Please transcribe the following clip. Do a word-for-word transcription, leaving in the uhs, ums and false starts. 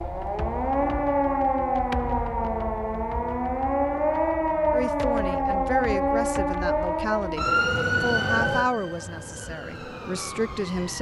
Very thorny and very aggressive in that locality. A full half hour was necessary. Restricted himself